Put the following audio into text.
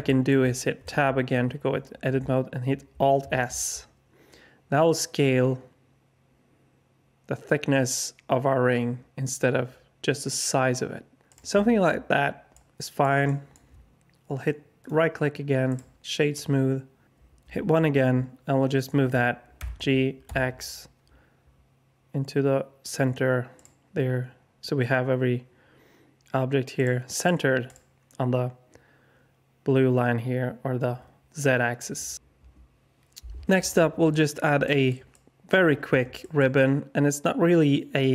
I can do is hit tab again to go with edit mode and hit Alt S. That will scale the thickness of our ring instead of just the size of it. Something like that is fine. I'll hit right click again, shade smooth, hit 1 again, and we'll just move that GX into the center there. So we have every object here centered on the blue line here, or the Z axis. Next up, we'll just add a very quick ribbon, and it's not really a